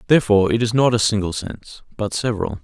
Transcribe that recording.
Therefore, it is not a single sense, but several.